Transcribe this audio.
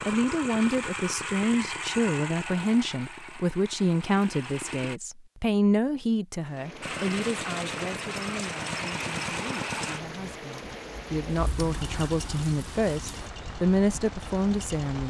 Alida wondered at the strange chill of apprehension with which he encountered this gaze. Paying no heed to her, Alida's eyes rested on the man who had been believed to be her husband. He had not brought her troubles to him at first. The minister performed a ceremony